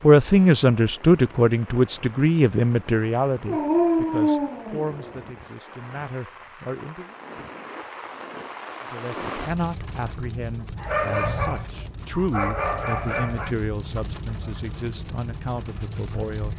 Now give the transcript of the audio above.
For a thing is understood according to its degree of immateriality, because forms that exist in matter are intellect cannot apprehend as such. True that the immaterial substances exist on account of the corporeal,